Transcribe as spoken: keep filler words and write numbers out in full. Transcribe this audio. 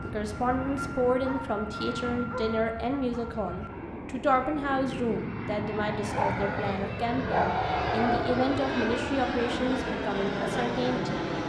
Correspondence poured in from theatre, dinner, and music hall to Torpenhow's room that they might discuss their plan of camping in the event of military operations becoming a certainty.